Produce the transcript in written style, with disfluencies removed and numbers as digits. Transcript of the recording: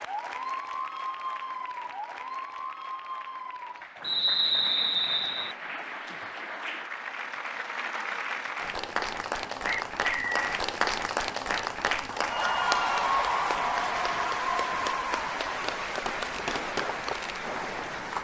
(no speech)